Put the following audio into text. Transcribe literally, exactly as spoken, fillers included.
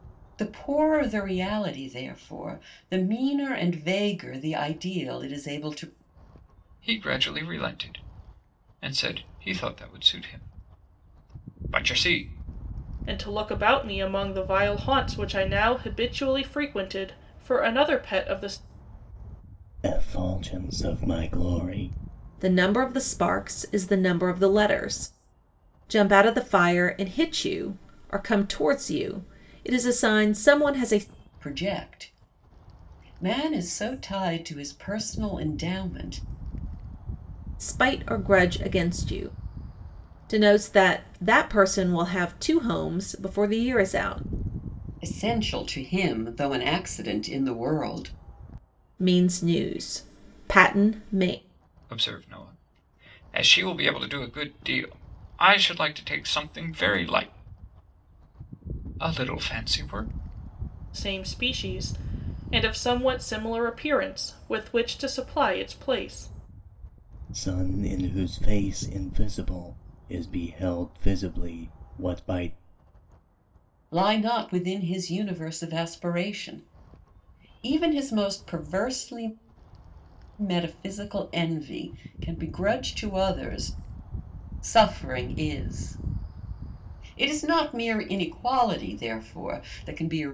The poorer the reality, therefore, the meaner and vaguer the ideal it is able to... He gradually relented, and said he thought that would suit him. But you see... And to look about me among the vile haunts which I now habitually frequented, for another pet of the effulgence of my glory. The number of the sparks is the number of the letters. Jump out of the fire and hit you, or come towards you. It is a sign someone has a project. Man is so tied to his personal endowment. Spite or grudge against you denotes that that person will have two homes before the year is out. Essential to him, though an accident in the world. Means news. Patton, May. Observed Noah. As she will be able to do a good deal, I should like to take something very light. A little fancy work. Same species, and of somewhat similar appearance, with which to supply its place. Sun in whose face invisible is beheld visibly, what by lie not within his universe of aspiration. Even his most perversely metaphysical envy can begrudge to others. Suffering is. It is not mere inequality, therefore, that can be